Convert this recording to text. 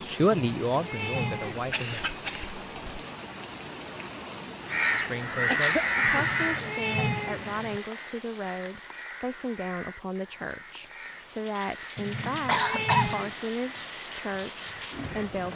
Surely you ought to know that a wife is springs herself. The pastor stands at right angles to the road, facing down upon the church, so that, in fact, Parsonage, Church, and Bell